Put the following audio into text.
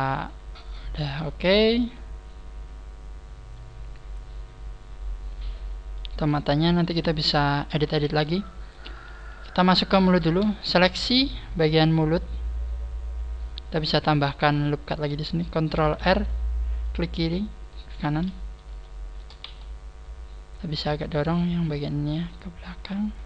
Udah oke. Matanya nanti kita bisa edit lagi. Kita masuk ke mulut dulu, seleksi bagian mulut. Kita bisa tambahkan loop cut lagi di sini. Ctrl R, klik kiri, kanan. Kita bisa agak dorong yang bagiannya ke belakang.